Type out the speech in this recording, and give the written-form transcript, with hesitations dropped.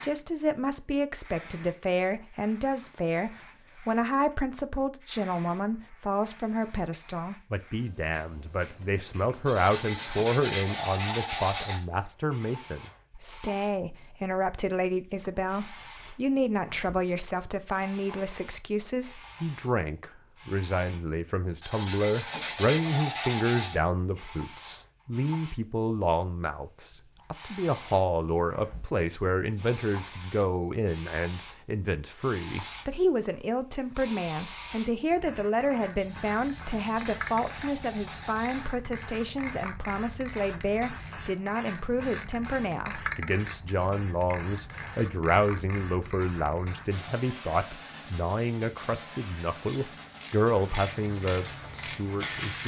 just as it must be expected to fare, and does fare, when a high-principled gentlewoman falls from her pedestal. But be damned, but they smelt her out and swore her in on the spot a master mason. Stay, interrupted Lady Isabel. You need not trouble yourself to find needless excuses. He drank resignedly from his tumbler, running his fingers down the flutes. Lean people, long mouths. Ought to be a hall or a place where inventors go in and invent free. But he was an ill-tempered man, and to hear that the letter had been found to have the falseness of his fine protestations and promises laid bare did not improve his temper now. Against John Longs, a drowsing loafer lounged in heavy thought, gnawing a crusted knuckle. Girl passing the Stuart